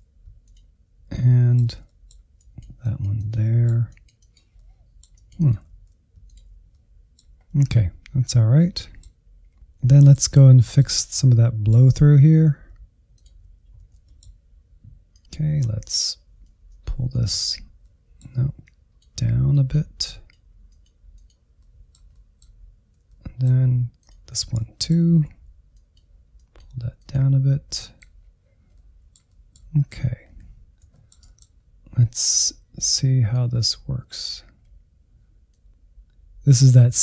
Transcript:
And that one there. Okay, that's all right. Then let's go and fix some of that blow through here. Okay, let's pull this down a bit. And then this one too. Pull that down a bit. Okay. Let's see how this works. This is that